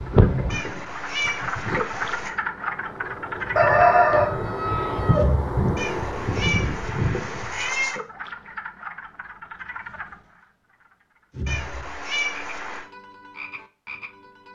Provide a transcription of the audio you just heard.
(no speech)